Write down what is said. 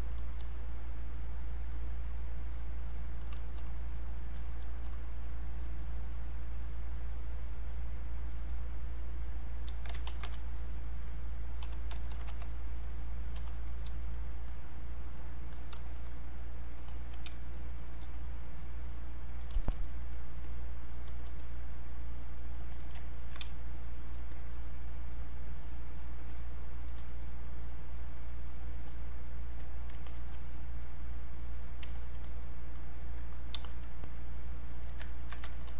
(no speech)